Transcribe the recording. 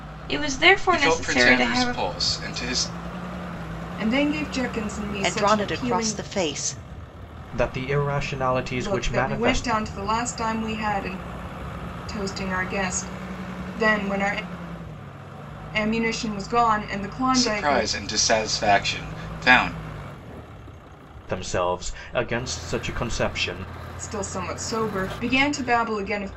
It was therefore necessary to have pulse into his... And then gave Judkins and me and drawn it across the face. That the irrationalities which manifest... we went down to the last dime we had in toasting our guest. Then, when our ammunition was gone and the Klondike... Surprise and dissatisfaction found themselves against such a conception, still somewhat sober, began to babble again of